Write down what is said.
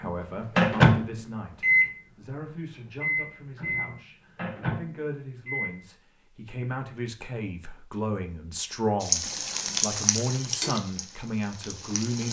However, after this night, Zarathustra jumped up from his couch, and having girded his loins, he came out of his cave, glowing and strong, like a morning sun coming out of gloomy